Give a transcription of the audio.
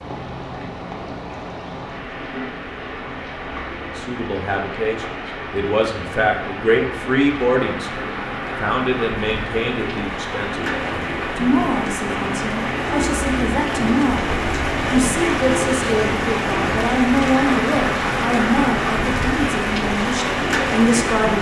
Suitable habitations. It was in fact a great free boarding school, founded and maintained at the expense of the country. Tomorrow, said Etienne, I shall send you back tomorrow. You see, good sister of the good God, that I am no longer ill. I am now at the penance of my mission, and this garden